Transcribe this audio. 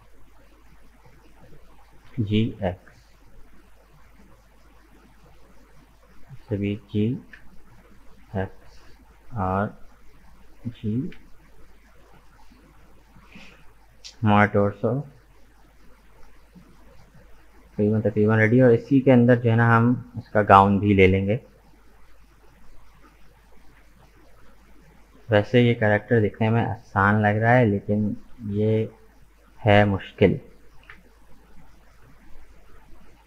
gx सभी gx r g smart ऑर्सो तकरीबन ready. और इसी के अंदर जो है ना हम इसका गाउन भी ले लेंगे। वैसे ये कैरेक्टर दिखने में आसान लग रहा है लेकिन ये है मुश्किल।